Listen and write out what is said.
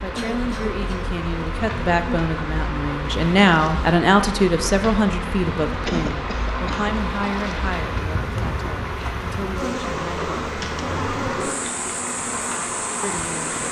Challenger-Eden Canyon will cut the backbone of the mountain range, and now, at an altitude of several hundred feet above the plain, we're climbing higher and higher above the plateau until we reach the